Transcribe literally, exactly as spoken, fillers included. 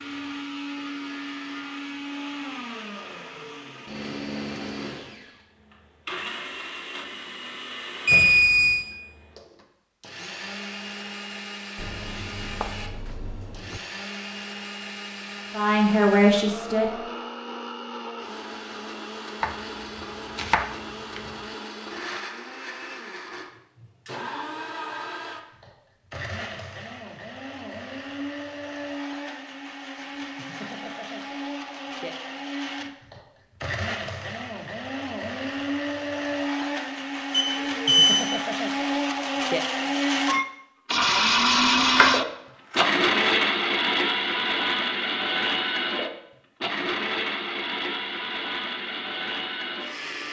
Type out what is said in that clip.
Buying her where she stood.